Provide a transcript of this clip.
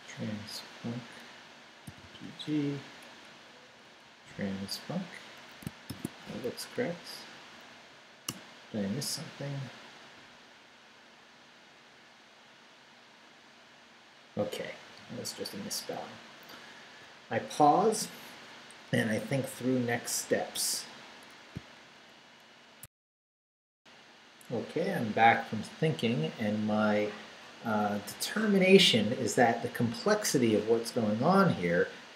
transfunc GG, transfunc, that looks correct. Did I miss something? Okay, that's just a misspelling. I pause and I think through next steps. Okay, I'm back from thinking, and my determination is that the complexity of what's going on here